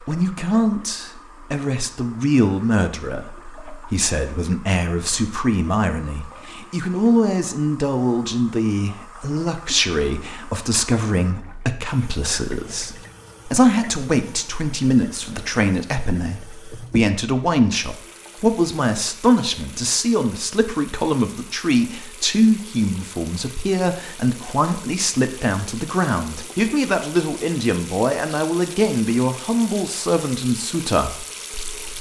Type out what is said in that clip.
"When you can't arrest the real murderer," he said with an air of supreme irony, "you can always indulge in the luxury of discovering accomplices." As I had to wait 20 minutes for the train at Epinay, we entered a wine shop. What was my astonishment to see on the slippery column of the tree 2 human forms appear and quietly slip down to the ground. "Give me that little Indian boy, and I will again be your humble servant and suitor."